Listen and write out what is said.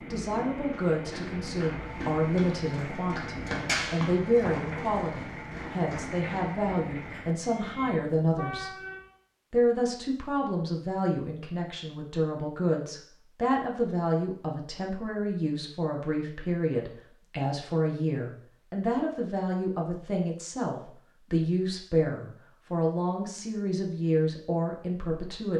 Desirable goods to consume are limited in quantity, and they vary in quality. Hence, they have value, and some higher than others. There are thus two problems of value in connection with durable goods: that of the value of a temporary use for a brief period, as for a year, and that of the value of a thing itself, the use bearer, for a long series of years or in perpetuity.